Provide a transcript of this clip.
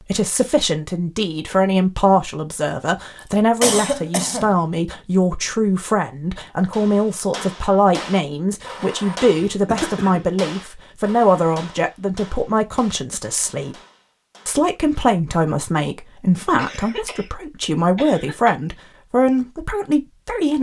It is sufficient, indeed, for any impartial observer that in every letter you style me your true friend, and call me all sorts of polite names, which you do, to the best of my belief, for no other object than to put my conscience to sleep. Slight complaint I must make. In fact, I must reproach you, my worthy friend, for an apparently very